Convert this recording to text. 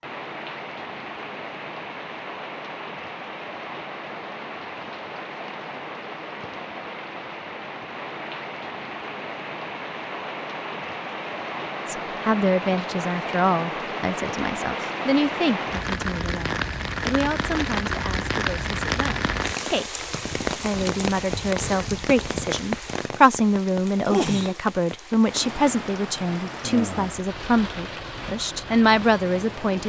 Have their advantages after all, I said to myself. Then you think, I continued aloud, that we ought sometimes to ask for those who sit well. Kate, my lady muttered to herself with great decision, crossing the room and opening a cupboard, from which she presently returned with 2 slices of plum cake, and my brother is appointed